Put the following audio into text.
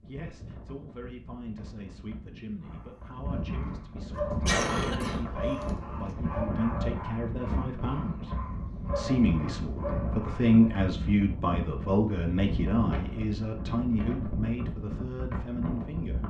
Yes, it's all very fine to say sweep the chimney, but how are chimneys to be swept? Paid by people who don't take care of their £5. Seemingly small, but the thing, as viewed by the vulgar naked eye, is a tiny hoop made for the third feminine finger.